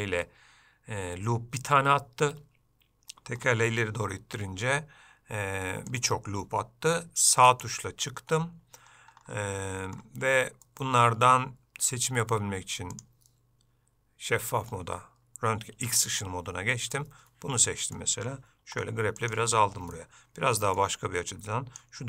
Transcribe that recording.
ile loop bir tane attı. Tekerle ileri doğru ittirince birçok loop attı. Sağ tuşla çıktım. Ve bunlardan seçim yapabilmek için şeffaf moda, röntgen X ışın moduna geçtim. Bunu seçtim mesela. Şöyle greple biraz aldım buraya. Biraz daha başka bir açıdan şu